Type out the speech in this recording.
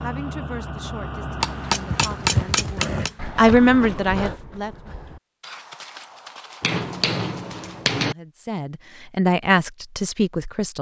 Having traversed the short distance between the cottage and the wood, I remembered that I had left had said, and I asked to speak with Cristel.